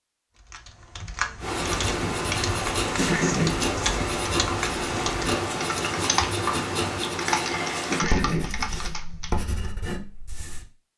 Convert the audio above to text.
(no speech)